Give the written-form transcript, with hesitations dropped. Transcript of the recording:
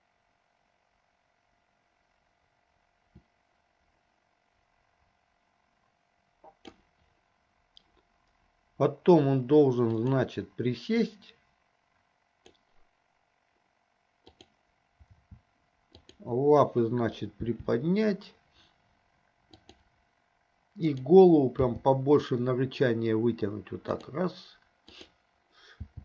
Потом он должен, значит, присесть. Лапы, значит, приподнять. И голову прям побольше на рычание вытянуть. Вот так. Раз.